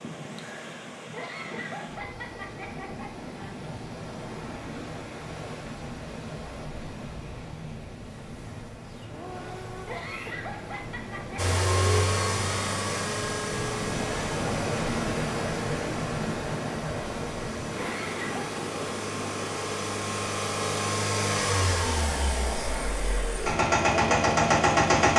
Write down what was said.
(no speech)